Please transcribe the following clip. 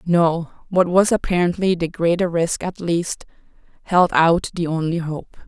No, what was apparently the greater risk at least held out the only hope.